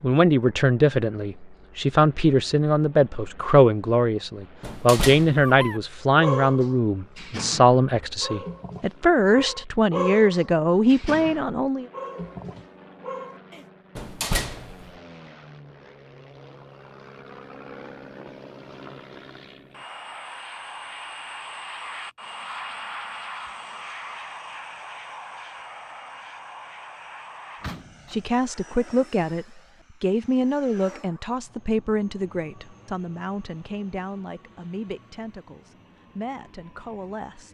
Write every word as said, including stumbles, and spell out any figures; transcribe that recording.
When Wendy returned diffidently, she found Peter sitting on the bedpost crowing gloriously, while Jane in her nightie was flying around the room in solemn ecstasy. At first, twenty years ago, he played on only... She cast a quick look at it, gave me another look, and tossed the paper into the grate. On the mount and came down like amoebic tentacles, met and coalesced.